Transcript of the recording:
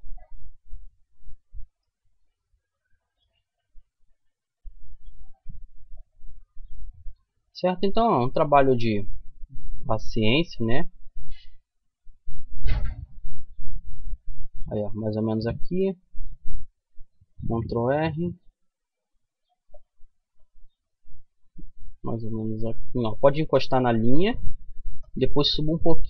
Certo? Então é um trabalho de paciência, né? Aí, ó, mais ou menos aqui. Ctrl R. Mais ou menos aqui. Não, pode encostar na linha. Depois suba um pouquinho.